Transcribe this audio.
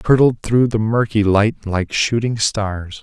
hurtled through the murky light like shooting stars.